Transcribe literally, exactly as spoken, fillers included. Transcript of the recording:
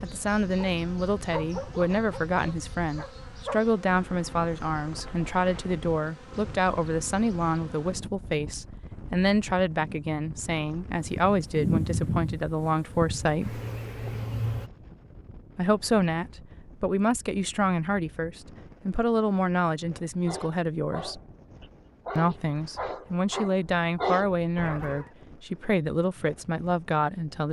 At the sound of the name, little Teddy, who had never forgotten his friend, struggled down from his father's arms and trotted to the door, looked out over the sunny lawn with a wistful face, and then trotted back again, saying, as he always did when disappointed at the longed-for sight, "I hope so, Nat, but we must get you strong and hearty first, and put a little more knowledge into this musical head of yours." In all things, and when she lay dying far away in Nuremberg, she prayed that little Fritz might love God and tell the